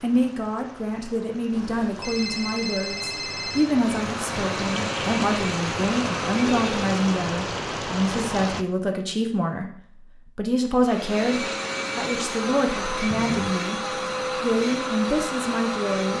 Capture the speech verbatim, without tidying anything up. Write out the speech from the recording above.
And may God grant that it may be done according to my words, even as I have spoken. That Martin was grim and uncompromising guy. And Missus Sefty looked like a chief mourner. But do you suppose I cared? That which the Lord hath commanded me. Yea, and this is my glory,